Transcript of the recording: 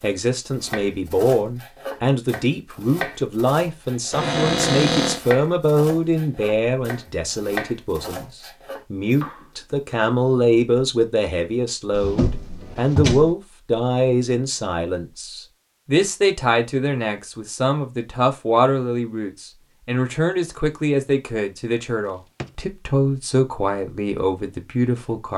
Existence may be born, and the deep root of life and sufferance make its firm abode in bare and desolated bosoms. Mute the camel labours with the heaviest load, and the wolf dies in silence. This they tied to their necks with some of the tough water-lily roots, and returned as quickly as they could to the turtle, tiptoed so quietly over the beautiful carpet.